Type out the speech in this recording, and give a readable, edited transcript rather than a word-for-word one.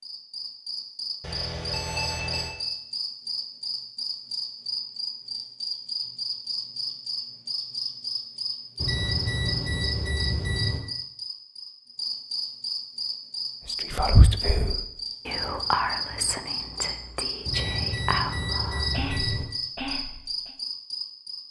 Street follows the food. You are listening to DJ Outlaw.